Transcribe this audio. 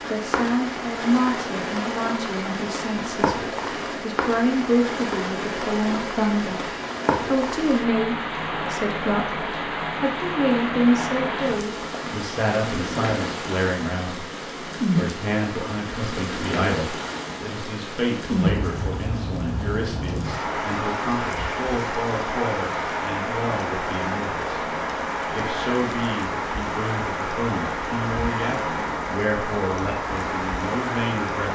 The sound of Martin and Martin on his senses. His brain grew heavy with the falling thunder. "Oh dear me," said Gluck. "Have you really been so ill?" He sat up in silence, glaring round. For his hands were unaccustomed to be idle. It was his fate to labor for insolent Eurystheus, and to accomplish full toil and dwell with the immortals. If so be that he bring the fulfillment, he more yet, wherefore let there be no vain regret